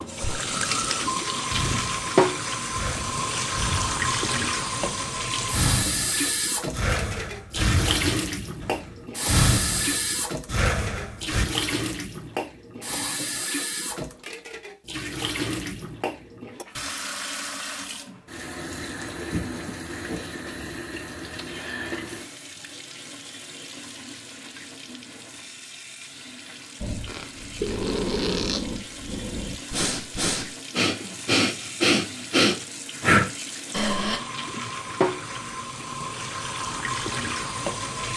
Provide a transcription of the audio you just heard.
(no speech)